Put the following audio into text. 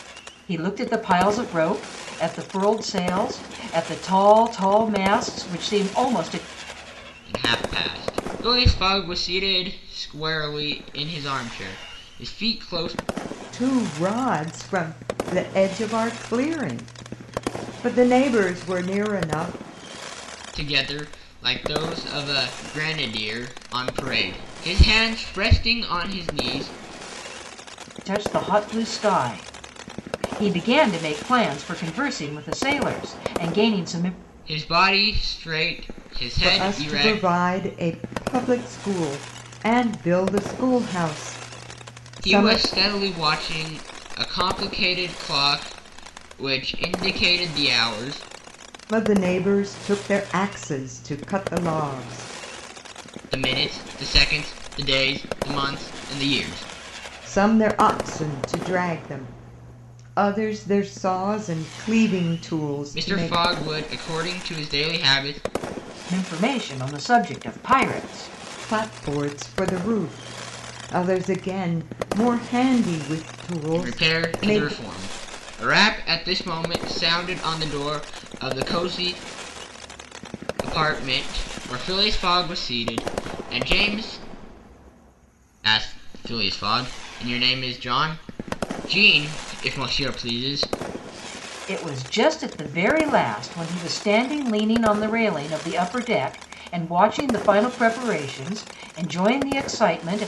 He looked at the piles of rope, at the furled sails, at the tall, tall masts, which seemed almost in half past. Phileas Fogg was seated squarely in his armchair, his feet close 2 rods from the edge of our clearing. But the neighbors were near enough together, like those of a grenadier on parade. His hands, resting on his knees, touched the hot blue sky. He began to make plans for conversing with the sailors and gaining some. His body straight, his head erect. For us to provide a public school and build a schoolhouse. He was steadily watching a complicated clock which indicated the hours. Some of the neighbors took their axes to cut the logs. The minutes, the seconds, the days, the months, and the years. Some their oxen to drag them. Others their saws and cleaving tools. Mr. Fogg would, according to his daily habits, information on the subject of pirates. Clapboards for the roof. Others again, more handy with tools. Repair and reform. A rap at this moment sounded on the door of the cozy apartment where Phileas Fogg was seated, and James asked Phileas Fogg, "And your name is John?" "Jean, if monsieur pleases." It was just at the very last, when he was standing leaning on the railing of the upper deck and watching the final preparations, enjoying the excitement